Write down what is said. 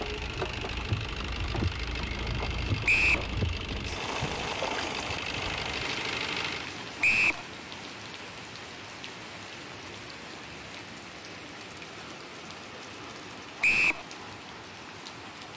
(no speech)